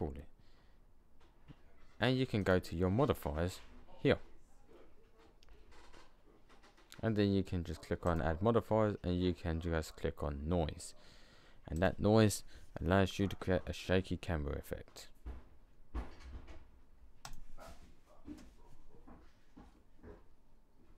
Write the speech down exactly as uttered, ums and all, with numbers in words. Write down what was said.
call it. And you can go to your modifiers here. And then you can just click on add modifiers, and you can just click on noise. And that noise allows you to create a shaky camera effect.